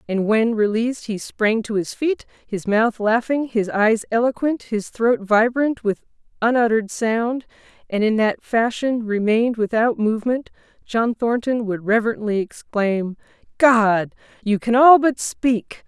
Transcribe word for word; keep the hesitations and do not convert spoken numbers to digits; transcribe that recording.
And when released, he sprang to his feet, his mouth laughing, his eyes eloquent, his throat vibrant with unuttered sound, and in that fashion remained without movement. John Thornton would reverently exclaim, "God, you can all but speak!"